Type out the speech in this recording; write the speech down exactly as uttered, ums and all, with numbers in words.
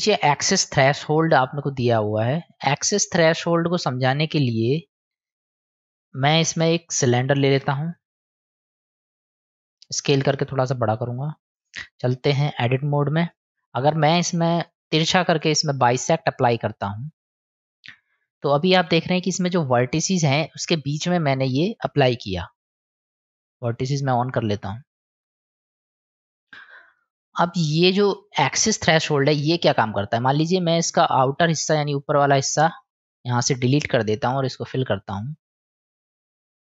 Access threshold आपने को दिया हुआ है। एक्सेस थ्रेशोल्ड को समझाने के लिए मैं इसमें एक सिलेंडर ले लेता हूं, स्केल करके थोड़ा सा बड़ा करूंगा। चलते हैं एडिट मोड में। अगर मैं इसमें तिरछा करके इसमें बाइसेक्ट अप्लाई करता हूं तो अभी आप देख रहे हैं कि इसमें जो वर्टिसेस हैं उसके बीच में मैंने ये अप्लाई किया। वर्टिसेस मैं ऑन कर लेता हूं। अब ये जो एक्सेस थ्रेशोल्ड है ये क्या काम करता है, मान लीजिए मैं इसका आउटर हिस्सा यानी ऊपर वाला हिस्सा यहाँ से डिलीट कर देता हूँ और इसको फिल करता हूँ।